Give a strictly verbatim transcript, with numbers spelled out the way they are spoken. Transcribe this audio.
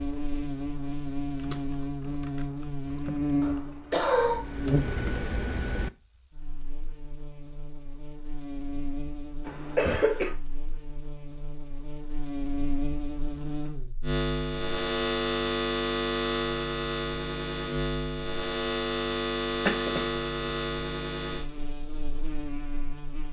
(no speech)